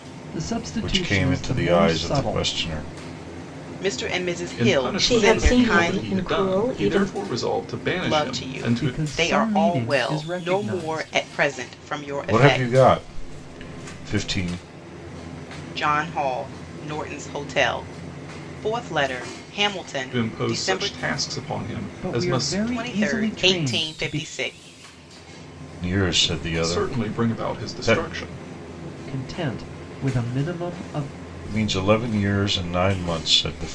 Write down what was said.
The substitution which came into the eyes of the questioner. Mr. and Mrs. Hill, she had seen him in cruel, he therefore resolved to banish him to you. And they are all well, no more at present from your effect. What have you got? 15. John Hall, Norton's Hotel. 4th letter, Hamilton, to impose December such tasks upon him as must 23rd, 1856. Yours, said the other. Certainly bring about his destruction. Content with a minimum of... It means 11 years and 9 months, said the